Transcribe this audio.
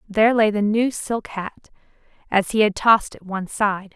There lay the new silk hat, as he had tossed it one side.